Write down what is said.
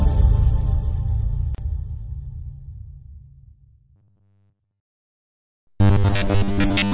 (no speech)